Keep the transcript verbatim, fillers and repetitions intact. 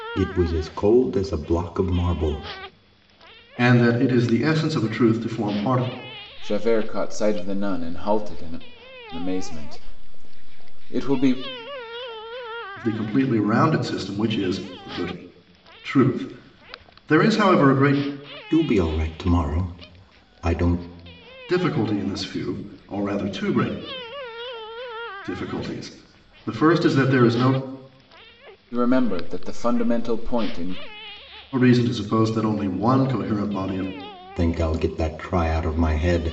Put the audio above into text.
It was as cold as a block of marble. And that it is the essence of a truth to form part of it. Javert caught sight of the nun and halted in amazement. It will be the completely rounded system, which is the truth. There is, however, a great... You'll be all right tomorrow. I don't... difficulty in this view, or rather two great difficulties. The first is that there is no... You remember that the fundamental point in... No reason to suppose that only one coherent body of... Think I'll get that cry out of my head.